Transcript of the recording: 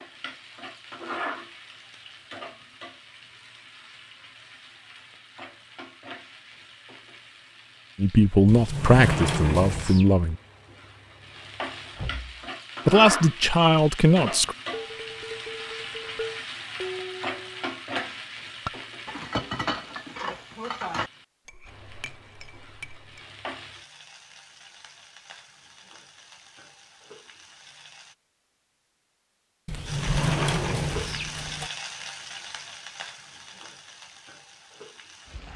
People not practice the love from loving. At last the child cannot scream.